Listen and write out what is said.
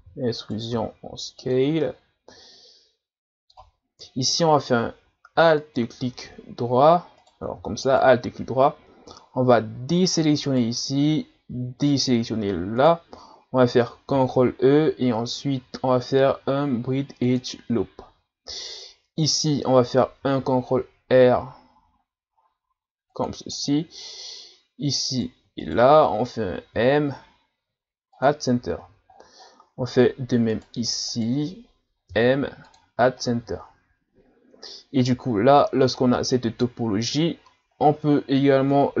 extrusion en scale. Ici on va faire un alt et clic droit. Alors comme ça, alt et clic droit. On va désélectionner ici, désélectionner là. On va faire CTRL E et ensuite on va faire un Bridge Edge Loop. Ici on va faire un CTRL R comme ceci. Ici et là on fait un M, Add Center. On fait de même ici, M, Add Center. Et du coup là, lorsqu'on a cette topologie, on peut également